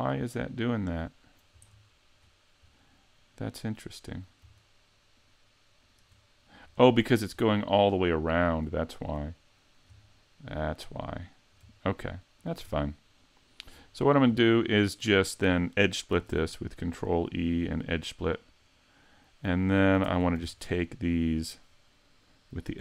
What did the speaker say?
Why is that doing that? That's interesting. Oh, because it's going all the way around. That's why. That's why. Okay, that's fine. So what I'm going to do is just then edge split this with Control E and edge split. And then I want to just take these with the